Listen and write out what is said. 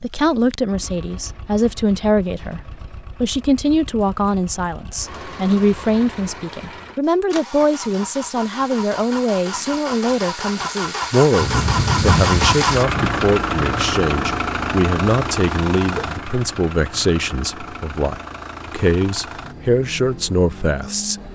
The Count looked at Mercedes, as if to interrogate her, but she continued to walk on in silence, and he refrained from speaking. Remember that boys who insist on having their own way sooner or later come to grief. Moreover, that having shaken off the cord from the exchange, we have not taken leave of the principal vexations of life, caves, hair shirts, nor fasts,